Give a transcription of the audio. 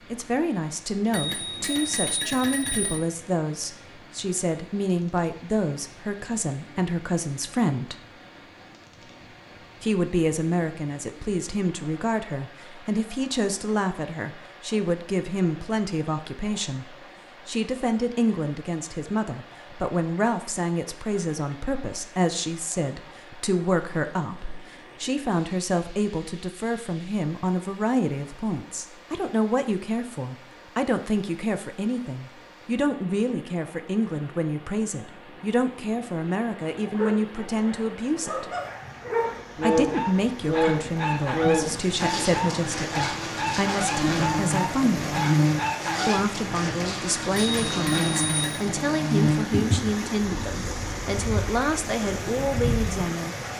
It's very nice to know 2 such charming people as those, she said, meaning by those her cousin and her cousin's friend. He would be as American as it pleased him to regard her, and if he chose to laugh at her, she would give him plenty of occupation. She defended England against his mother, but when Ralph sang its praises on purpose, as she said, to work her up, she found herself able to differ from him on a variety of points. I don't know what you care for. I don't think you care for anything. You don't really care for England when you praise it. You don't care for America even when you pretend to abuse it. I didn't make your country, my lord, Mrs. Touchett said majestically. I must tell it as I find it. Laughed Bumble, displaying their comments and telling him for whom she intended them, until at last they had all been examined,